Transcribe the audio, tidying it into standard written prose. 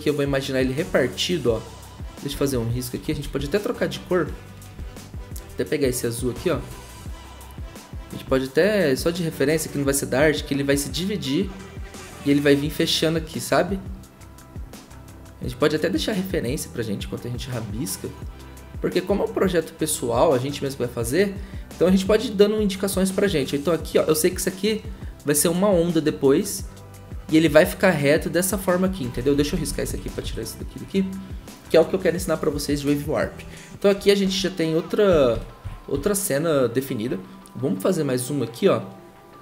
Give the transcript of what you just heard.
Aqui eu vou imaginar ele repartido, ó. Deixa eu fazer um risco aqui. A gente pode até trocar de cor. Até pegar esse azul aqui, ó. A gente pode até, só de referência, que não vai ser da arte, que ele vai se dividir e ele vai vir fechando aqui, sabe? A gente pode até deixar referência pra gente enquanto a gente rabisca. Porque como é um projeto pessoal, a gente mesmo vai fazer, então a gente pode ir dando indicações pra gente. Então aqui, ó, eu sei que isso aqui vai ser uma onda depois e ele vai ficar reto dessa forma aqui, entendeu? Deixa eu riscar isso aqui pra tirar isso daqui, que é o que eu quero ensinar pra vocês de Wave Warp. Então aqui a gente já tem outra cena definida. Vamos fazer mais uma aqui, ó.